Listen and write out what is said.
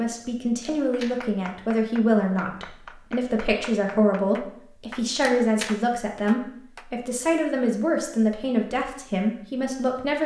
must be continually looking at whether he will or not. And if the pictures are horrible, if he shudders as he looks at them, if the sight of them is worse than the pain of death to him, he must look never